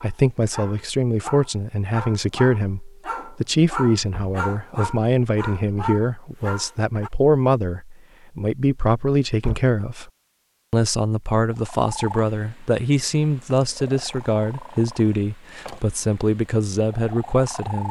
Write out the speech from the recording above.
I think myself extremely fortunate in having secured him. The chief reason, however, of my inviting him here was that my poor mother might be properly taken care of. Unless on the part of the foster brother that he seemed thus to disregard his duty, but simply because Zeb had requested him.